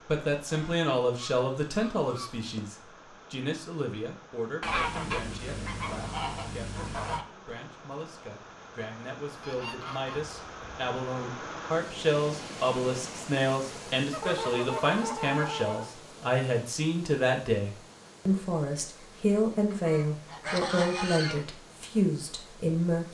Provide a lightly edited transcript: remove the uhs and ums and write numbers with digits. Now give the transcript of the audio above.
But that's simply an olive shell of the tent olive species. Genus Olivia, order Branchia, class Gastropod, branch Mollusca. Dragnet was filled with Midas, abalone, harp shells, obelisk snails, and especially the finest hammer shells I had seen to that day. In forest, hill and vale were all blended, fused in murky